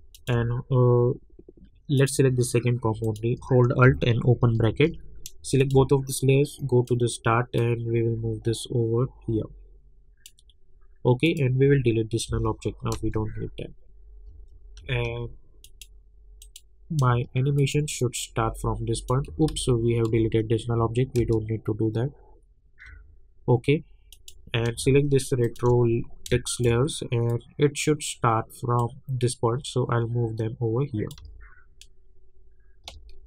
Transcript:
and let's select the second pop only. Hold Alt and open bracket, select both of these layers, go to the start, and we will move this over here. Okay, and we will delete this null object now, we don't need that. And my animation should start from this point. Oops, so we have deleted this null object, we don't need to do that. Okay, and select this retro text layers, and it should start from this point, so I'll move them over here.